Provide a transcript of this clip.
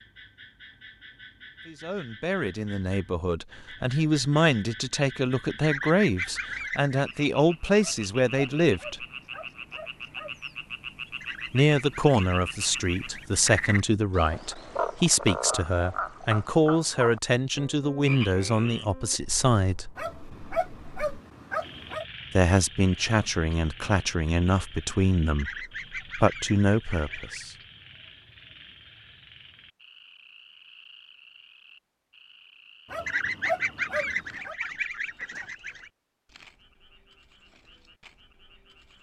His own buried in the neighbourhood, and he was minded to take a look at their graves and at the old places where they'd lived. Near the corner of the street, the second to the right, he speaks to her and calls her attention to the windows on the opposite side. There has been chattering and clattering enough between them, but to no purpose.